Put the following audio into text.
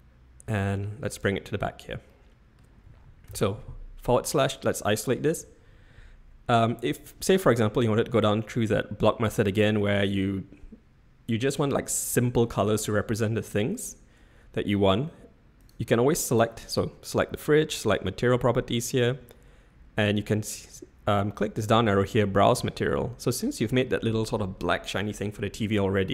And let's bring it to the back here. So / let's isolate this. If, say for example, you wanted to go down through that block method again, where you just want like simple colors to represent the things that you want, you can always select the fridge, select material properties here, and you can click this down arrow here, browse material. So since you've made that little sort of black shiny thing for the TV already,